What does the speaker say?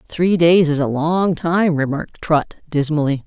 3 days is a long time, remarked Trot dismally.